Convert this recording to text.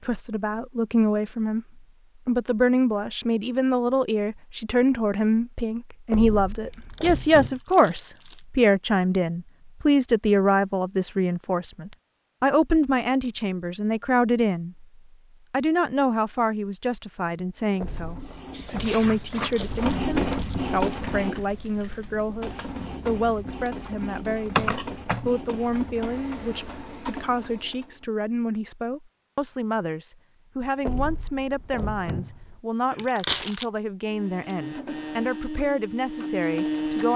twisted about, looking away from him. But the burning blush made even the little ear she turned toward him pink, and he loved it. "Yes, yes, of course," Pierre chimed in, pleased at the arrival of this reinforcement. "I opened my antechambers and they crowded in." I do not know how far he was justified in saying so. Could he only teach her to finish him? How frank liking of her girlhood, so well expressed to him that very day, but with the warm feeling which could cause her cheeks to redden when he spoke? Mostly mothers, who having once made up their minds, will not rest until they have gained their end, and are prepared if necessary to go